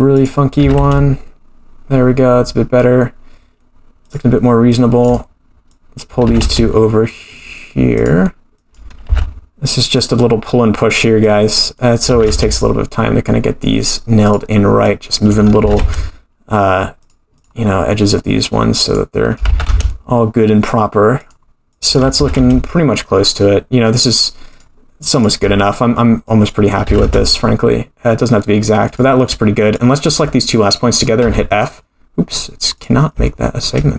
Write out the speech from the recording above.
really funky one. There we go, it's a bit better. It's looking a bit more reasonable. Let's pull these two over here. This is just a little pull and push here, guys. It always takes a little bit of time to kind of get these nailed in right. Just moving little, you know, edges of these ones so that they're all good and proper. So that's looking pretty much close to it. You know, it's almost good enough. I'm almost pretty happy with this, frankly. It doesn't have to be exact, but that looks pretty good. And let's just select these two last points together and hit F. Oops, it cannot make that a segment.